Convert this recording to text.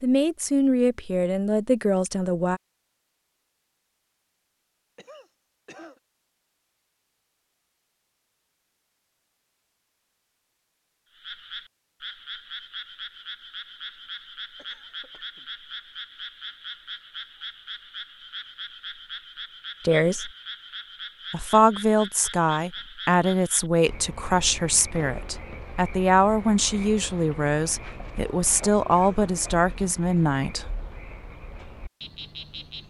The maid soon reappeared and led the girls down the wide stairs. A fog-veiled sky added its weight to crush her spirit. At the hour when she usually rose, it was still all but as dark as midnight.